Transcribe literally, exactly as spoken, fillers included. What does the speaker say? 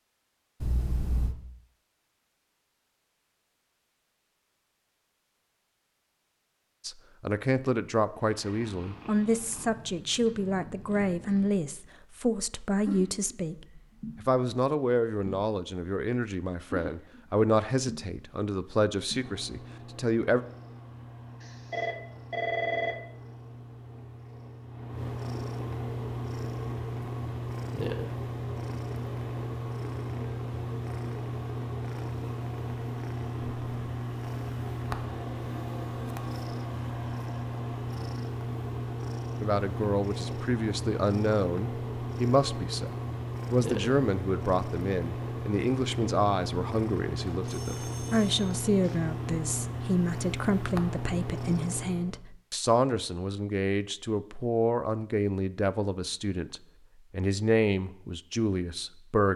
And I can't let it drop quite so easily. On this subject, she'll be like the grave unless forced by you to speak. If I was not aware of your knowledge and of your energy, my friend, I would not hesitate, under the pledge of secrecy, to tell you every... Yeah. About a girl which is previously unknown, he must be so. It was yeah. the German who had brought them in, and the Englishman's eyes were hungry as he looked at them. I shall see about this, he muttered, crumpling the paper in his hand. Saunderson was engaged to a poor, ungainly devil of a student, and his name was Julius Berg.